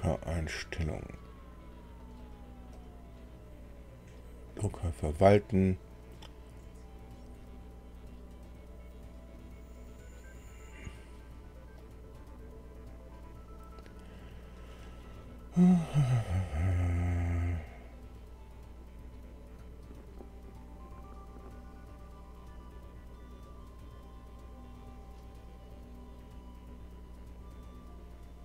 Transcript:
Druckereinstellungen. Drucker verwalten.